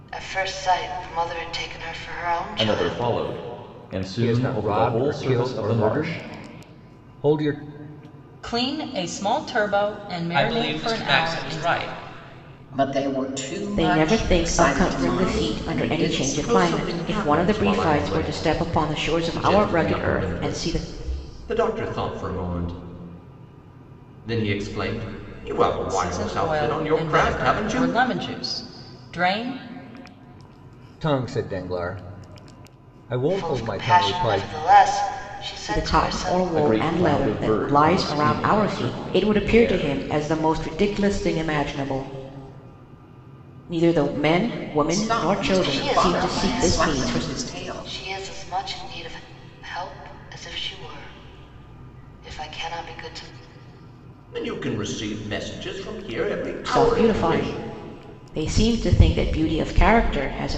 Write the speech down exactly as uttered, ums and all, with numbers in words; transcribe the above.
At first sight, the mother had taken her for her own child. Another followed, and soon over the whole surface of the marsh. Hold your... Clean a small turbo and marinate for an hour. I believe Mister Maxson is right. But they were too They never think of covering the feet under any change of climate. If one of the Briefites were to step upon the shores of our rugged Earth and see the... The doctor thought for a moment. Then he explained, "You have a wireless outfit on your craft, haven't you?" Or lemon juice. Drain. Tongue, said Danglars. I won't hold my tongue, replied. The cotton or wool and leather that lies around our feet, it would appear to him as the most ridiculous thing imaginable. Neither the men, women, nor children seem to seek this means for his tail. She is as much in need of help as if she were. If I cannot be good to... Then you can receive messages from here every hour. Self-beautifying. They seem to think that beauty of character has